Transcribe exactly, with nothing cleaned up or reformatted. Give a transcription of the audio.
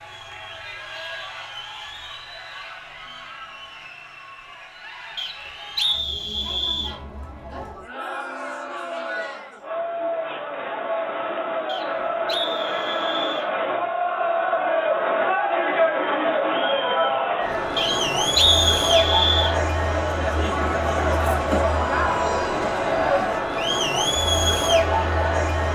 (no speech)